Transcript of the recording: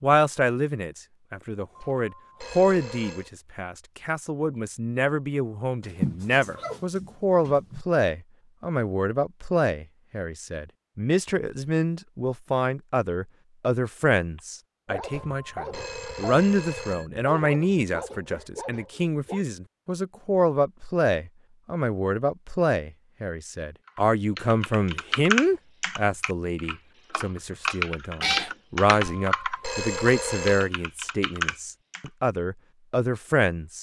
Whilst I live in it, after the horrid deed which has passed, Castlewood must never be a home to him, never. It was a quarrel about play. On my word, about play, Harry said. Mr. Esmond will find other friends. I take my child, run to the throne, and on my knees ask for justice, and the king refuses. It was a quarrel about play. On my word, about play, Harry said. Are you come from him? Asked the lady. So Mr. Steele went on, rising up with a great severity and stateliness. Other friends.